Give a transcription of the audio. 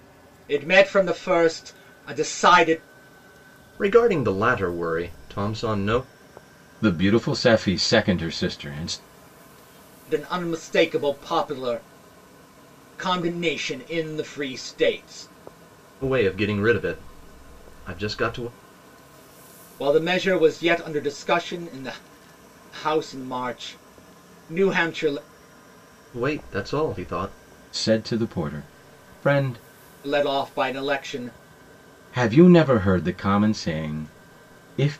It meant from the first a decided... Regarding the latter worry, Tom saw no... The beautiful Safie seconded her sister and... an unmistakable popular condemnation in the Free States. A way of getting rid of it. I've just got to... While the measure was yet under discussion in the House in March, New Hampshire... Wait, that's all, he thought. Said to the porter, Friend... led off by an election. Have you never heard the common saying, if